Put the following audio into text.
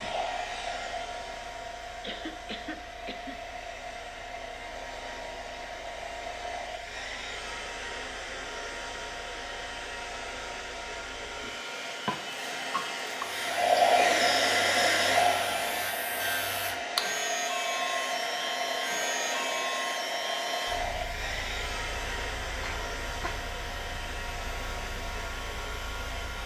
(no speech)